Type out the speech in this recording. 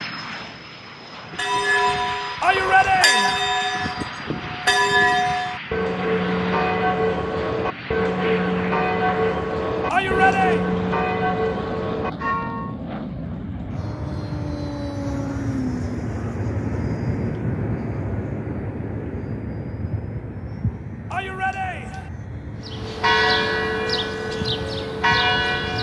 Are you ready? Are you ready? Are you ready?